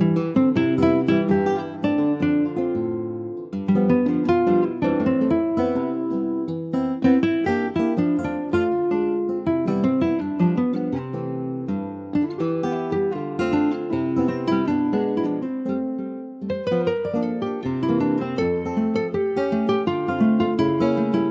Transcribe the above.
(no speech)